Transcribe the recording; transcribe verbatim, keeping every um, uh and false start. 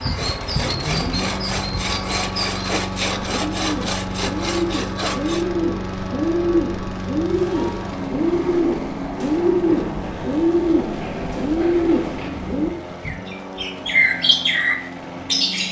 (no speech)